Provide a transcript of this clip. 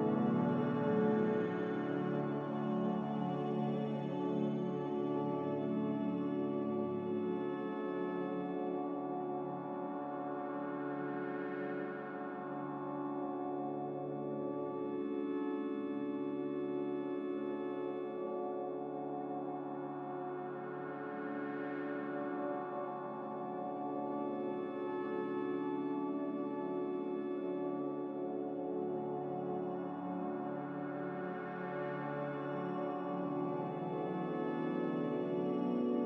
(no speech)